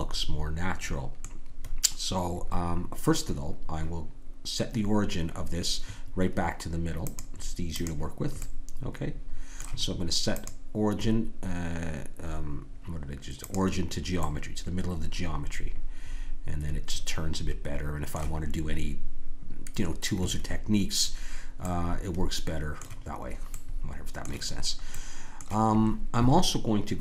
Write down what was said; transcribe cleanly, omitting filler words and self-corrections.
looks more natural. So first of all, I will set the origin of this right back to the middle. It's easier to work with. Okay, so I'm going to set origin, what did I just, origin to geometry, to the middle of the geometry, and then it just turns a bit better. And if I want to do any, you know, tools or techniques, it works better that way, whatever, if that makes sense. I'm also going to